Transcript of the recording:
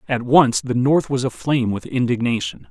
At once the North was aflame with indignation.